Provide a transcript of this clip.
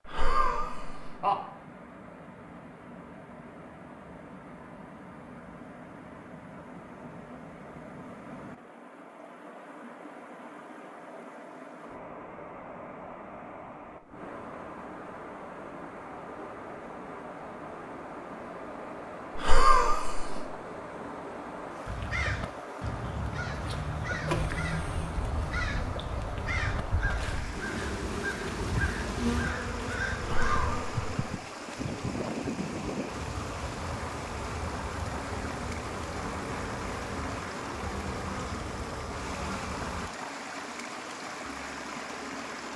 (no speech)